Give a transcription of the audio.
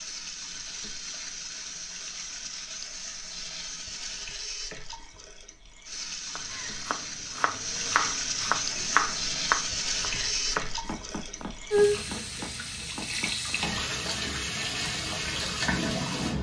(no speech)